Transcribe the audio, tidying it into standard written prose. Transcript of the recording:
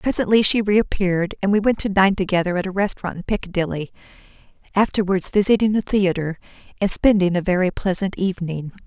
Presently she reappeared, and we went to dine together at a restaurant in Piccadilly, afterwards visiting a theatre and spending a very pleasant evening.